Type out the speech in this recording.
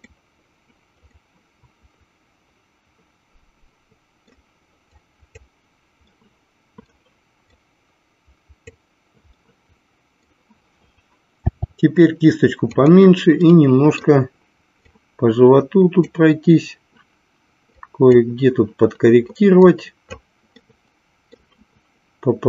Теперь кисточку поменьше и немножко по животу тут пройтись. Кое-где тут подкорректировать.